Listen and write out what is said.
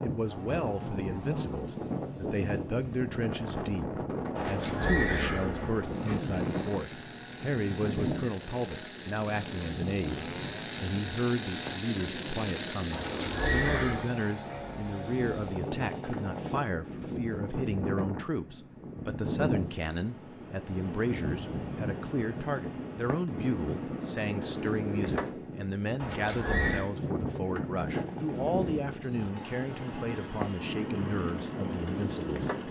It was well for the Invincibles that they had dug their trenches deep, as 2 of the shells burst inside the fort. Harry was with Colonel Talbot, now acting as an aide, and he heard the leader's quiet comment. The Northern gunners in the rear of the attack could not fire for fear of hitting their own troops, but the Southern cannon at the embrasures had a clear target. Their own bugle sang stirring music, and the men gathered themselves for the forward rush. Through all the afternoon Carrington played upon the shaken nerves of the Invincibles.